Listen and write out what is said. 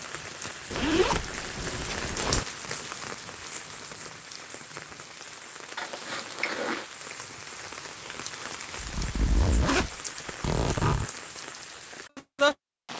(no speech)